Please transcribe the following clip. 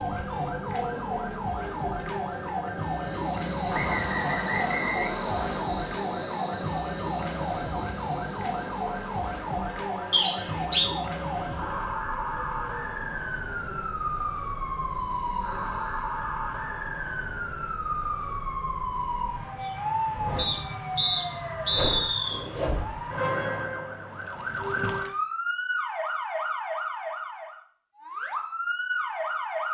(no speech)